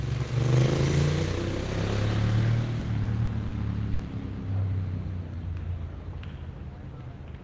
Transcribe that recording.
(no speech)